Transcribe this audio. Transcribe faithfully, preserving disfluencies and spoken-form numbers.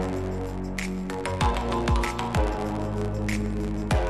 (no speech)